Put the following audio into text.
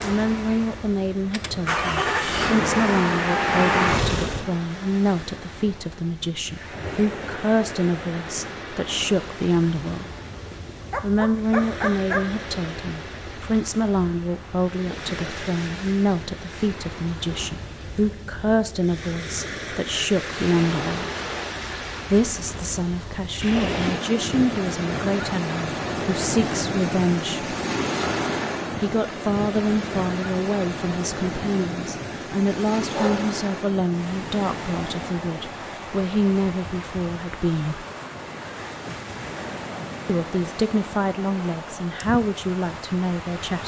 remembering what the maiden had told him, Prince Narayan walked boldly up to the throne and knelt at the feet of the magician, who cursed in a voice that shook the underworld. Remembering what the maiden had told him, Prince Milan walked boldly up to the throne and knelt at the feet of the magician, who cursed in a voice that shook the underworld. This is the son of Kashmir, a magician who is in great anger, who seeks revenge. He got farther and farther away from his companions, and at last found himself alone in a dark part of the wood, where he never before had been. Of these dignified Longlegs, and how would you like to know their chatting?